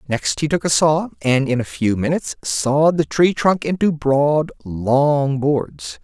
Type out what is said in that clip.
Next, he took a saw and in a few minutes sawed the tree trunk into broad, long boards.